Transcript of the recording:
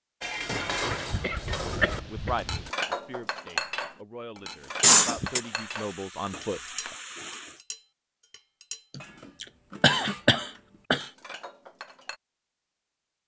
With riders, a spear of state, a royal litter, about 30 Greek nobles on foot.